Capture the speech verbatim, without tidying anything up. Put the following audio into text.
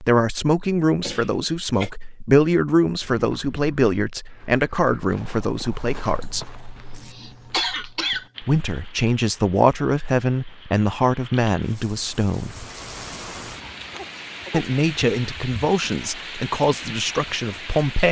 There are smoking rooms for those who smoke, billiard rooms for those who play billiards, and a card room for those who play cards. Winter changes the water of heaven and the heart of man into a stone. Sent nature into convulsions and caused the destruction of Pompeii.